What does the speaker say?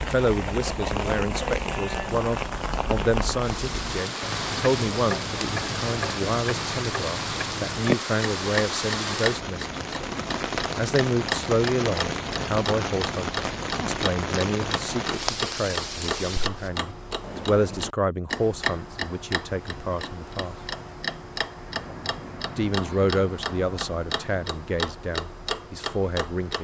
fellow with whiskers and wearing spectacles, one of them scientific gent, told me once that it was a kind of wireless telegraph, that new-fangled way of sending ghost messages. As they moved slowly along, the cowboy horse-hunter explained many of the secrets of the trail to his young companion, as well as describing horse hunts in which he had taken part in the past. Stevens rode over to the other side of Tad and gazed down, his forehead wrinkling.